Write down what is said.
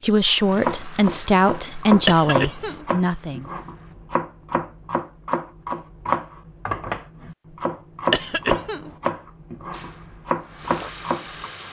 She was short and stout and jolly. Nothing.